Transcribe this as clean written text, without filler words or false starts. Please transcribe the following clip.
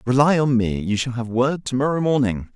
Rely on me, you shall have word tomorrow morning.